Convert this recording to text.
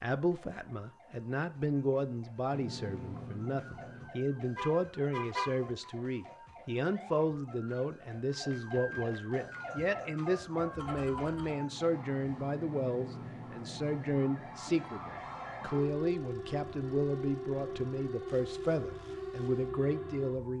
Abu Fatma had not been Gordon's body servant for nothing. He had been taught during his service to read. He unfolded the note, and this is what was written. Yet in this month of May, one man sojourned by the wells, and sojourned secretly. Clearly, when Captain Willoughby brought to me the first feather, and with a great deal of